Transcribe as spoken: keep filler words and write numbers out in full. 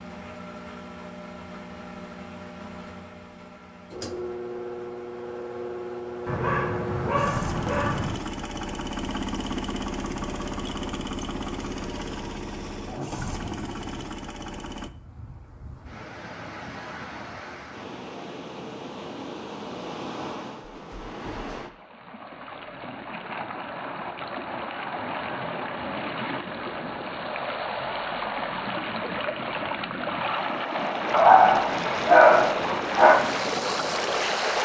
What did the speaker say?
(no speech)